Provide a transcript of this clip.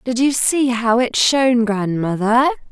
Did you see how it shone, Grandmother?